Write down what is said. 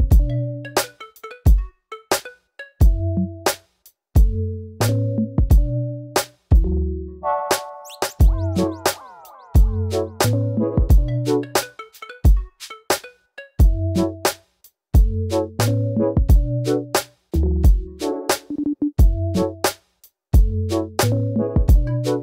(no speech)